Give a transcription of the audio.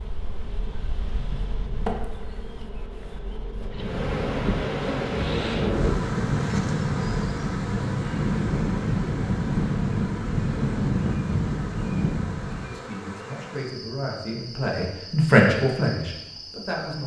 Much greater variety in play in French or Flemish, but that was not